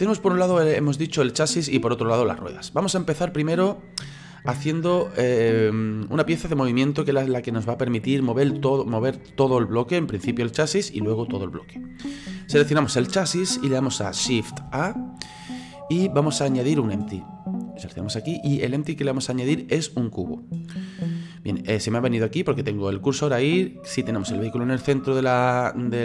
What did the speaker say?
Tenemos por un lado, hemos dicho, el chasis y por otro lado las ruedas. Vamos a empezar primero haciendo una pieza de movimiento que es la que nos va a permitir mover todo el bloque, en principio el chasis y luego todo el bloque. Seleccionamos el chasis y le damos a Shift A y vamos a añadir un empty. Seleccionamos aquí y el empty que le vamos a añadir es un cubo. Bien, se me ha venido aquí porque tengo el cursor ahí. Si tenemos el vehículo en el centro del